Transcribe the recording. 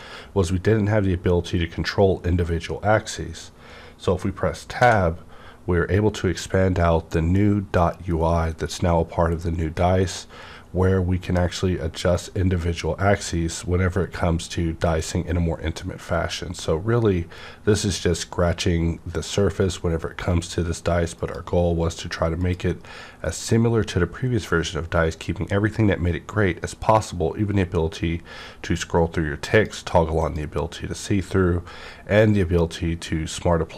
was we didn't have the ability to control individual axes. So if we press tab, we're able to expand out the new .ui that's now a part of the new dice, where we can actually adjust individual axes whenever it comes to dicing in a more intimate fashion. So really, this is just scratching the surface whenever it comes to this dice, but our goal was to try to make it as similar to the previous version of dice, keeping everything that made it great as possible, even the ability to scroll through your text, toggle on the ability to see through, and the ability to smart apply